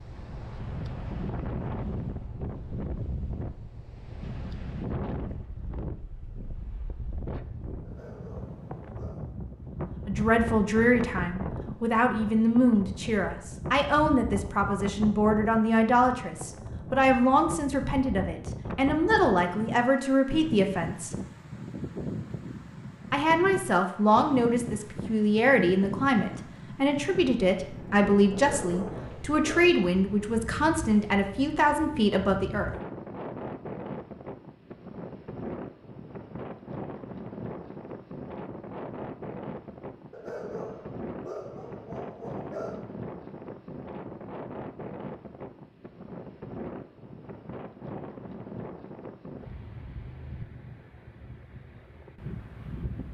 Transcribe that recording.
A dreadful, dreary time, without even the moon to cheer us. I own that this proposition bordered on the idolatrous, but I have long since repented of it, and am little likely ever to repeat the offense. I had myself long noticed this peculiarity in the climate, and attributed it, I believe justly, to a trade wind which was constant at a few thousand feet above the earth.